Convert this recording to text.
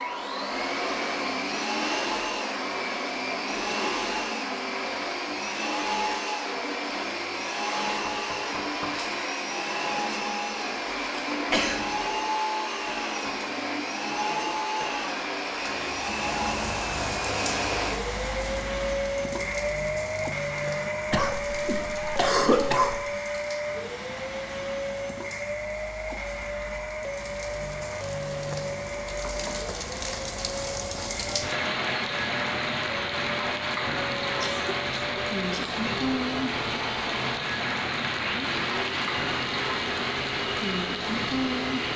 (no speech)